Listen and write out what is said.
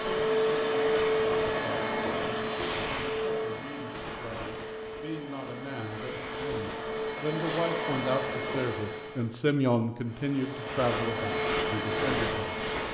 Being not a man, but a woman. Then the wife went out to service, and Simeon continued to travel about and defended him.